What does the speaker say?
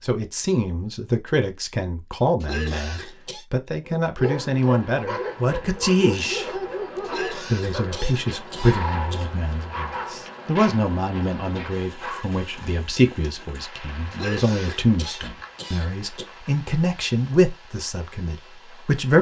So it seems the critics can call them mad, but they cannot produce anyone better. What Katish? There was a rapacious quivering in the old man's voice. There was no monument on the grave from which the obsequious voice came. There was only a tombstone. Mary's in connection with the subcommittee, which